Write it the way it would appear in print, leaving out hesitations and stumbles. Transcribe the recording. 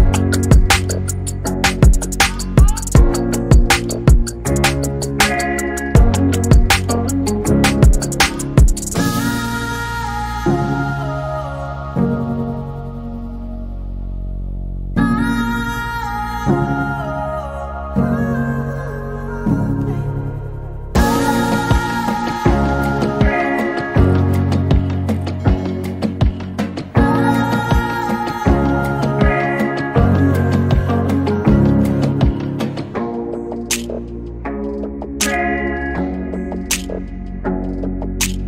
(no speech)